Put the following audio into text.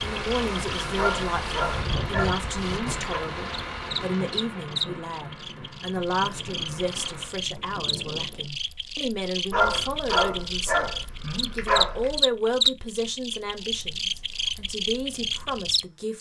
In the mornings it was very delightful, in the afternoons tolerable, but in the evenings we lagged, and the laughter and zest of fresher hours were lacking. Many men and women followed Odin himself, giving up all their worldly possessions and ambitions, and to these he promised the gift